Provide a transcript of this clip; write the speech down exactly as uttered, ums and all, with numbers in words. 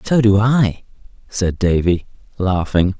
"So do I," said Davy, laughing.